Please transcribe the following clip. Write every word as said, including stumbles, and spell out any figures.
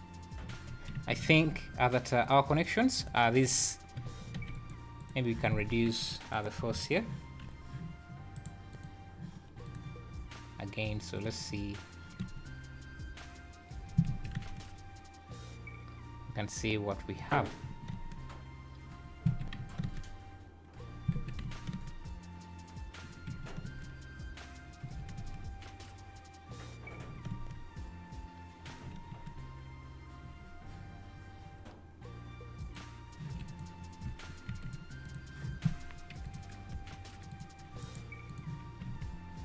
I think uh, that uh, our connections, uh, this, maybe we can reduce uh, the force here again. So let's see. You can see what we have.